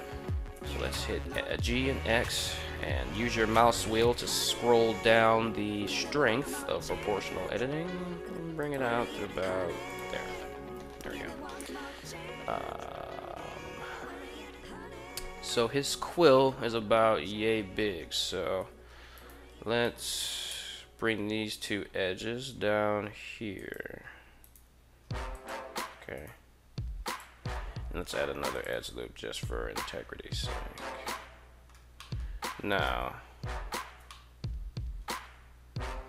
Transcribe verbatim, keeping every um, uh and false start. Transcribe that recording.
So let's hit G and X and use your mouse wheel to scroll down the strength of proportional editing and bring it out to about there. There we go. Um, so his quill is about yay big, so let's bring these two edges down here. Okay. And let's add another edge loop just for integrity's sake. Now,